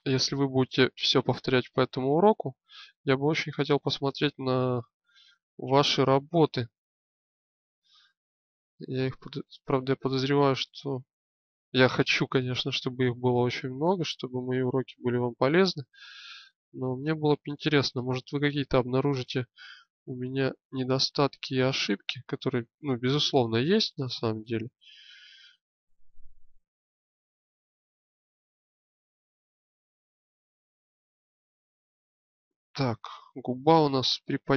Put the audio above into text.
если вы будете все повторять по этому уроку, я бы очень хотел посмотреть на ваши работы. Правда, я подозреваю, что я хочу, конечно, чтобы их было очень много, чтобы мои уроки были вам полезны. Но мне было бы интересно, может, вы какие-то обнаружите у меня недостатки и ошибки, которые, безусловно, есть на самом деле. Так, губа у нас при